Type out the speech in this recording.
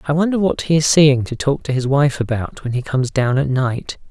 I wonder what he is seeing to talk to his wife about when he comes down at night.